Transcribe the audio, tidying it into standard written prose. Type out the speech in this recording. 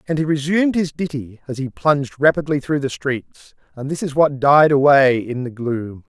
And he resumed his ditty as he plunged rapidly through the streets, and this is what died away in the gloom.